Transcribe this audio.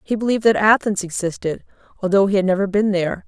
He believed that Athens existed, although he had never been there.